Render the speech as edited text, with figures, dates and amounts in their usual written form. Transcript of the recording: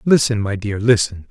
Listen, my dear, listen.